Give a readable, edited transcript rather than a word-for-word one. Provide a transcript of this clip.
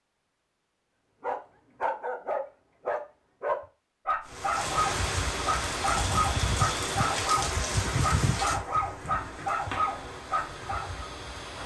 (no speech)